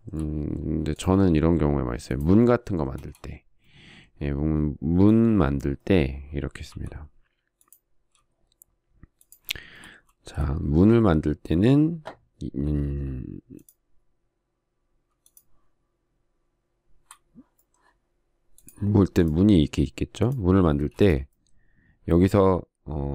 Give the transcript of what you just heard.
근데 저는 이런 경우에 많이 써요. 문 같은 거 만들 때. 예, 문 만들 때 이렇게 씁니다. 자, 문을 만들 때는 볼 때 문이 이렇게 있겠죠. 문을 만들 때 여기서